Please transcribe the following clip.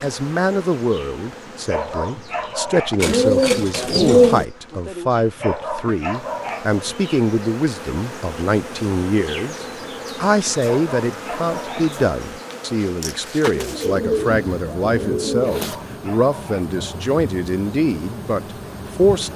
As man of the world, said Blake, stretching himself to his full height of 5'3", and speaking with the wisdom of 19 years, I say that it can't be done. Seal an experience like a fragment of life itself, rough and disjointed indeed, but forced